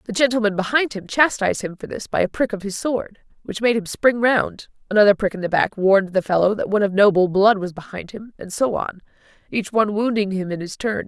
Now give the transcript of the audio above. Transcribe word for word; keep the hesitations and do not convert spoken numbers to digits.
The gentleman behind him chastised him for this by a prick of his sword, which made him spring round. Another prick in the back warned the fellow that one of noble blood was behind him, and so on, each one wounding him in his turn.